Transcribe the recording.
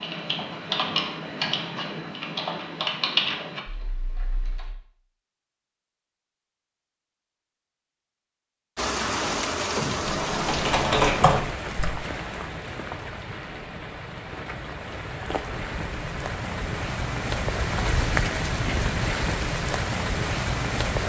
(no speech)